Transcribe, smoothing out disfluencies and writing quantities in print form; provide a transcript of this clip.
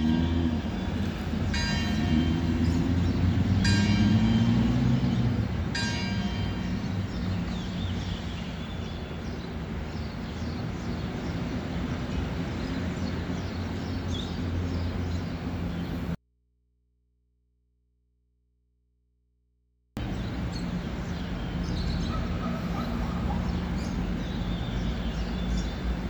(no speech)